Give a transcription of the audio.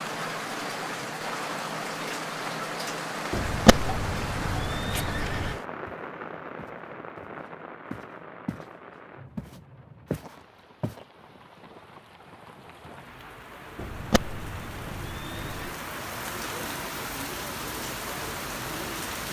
(no speech)